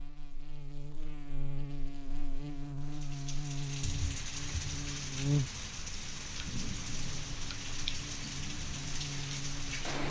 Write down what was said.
(no speech)